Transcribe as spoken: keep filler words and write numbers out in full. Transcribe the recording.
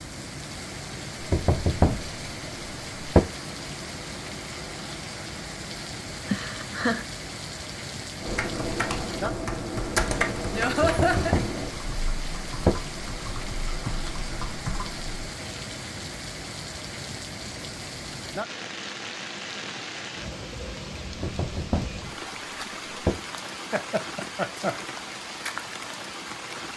(no speech)